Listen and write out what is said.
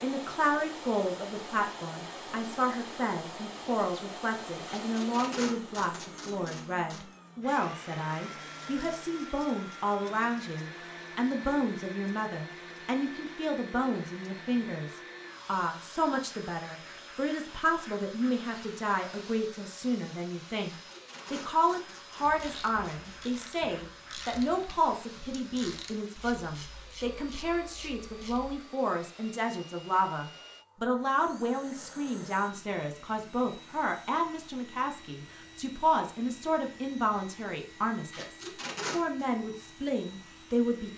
In the cloudy fold of the platform I saw her fed In corals reflected as an elongated block of glowing red. "Well," said I, "you have seen bones all around you, and the bones of your mother, and you can feel the bones in your fingers. Ah, so much the better, for it is possible that you may have to die a great deal sooner than you think. They call it hard as iron. They say that no pulse of pity beats in its bosom. They compare its streets with lonely forests and deserts of lava." But a loud wailing scream downstairs caused both her and Mr. McCaskey to pause in a sort of involuntary armistice. Poor men would spling, they would be